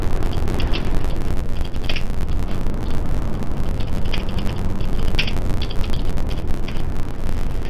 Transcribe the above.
(no speech)